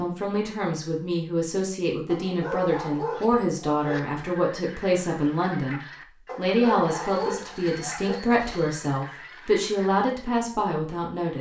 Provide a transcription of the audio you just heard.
on friendly terms with me who associate with the Dean of Brotherton, or his daughter, after what took place up in London." Lady Alice felt this to be a distinct threat to herself, but she allowed it to pass by without notice.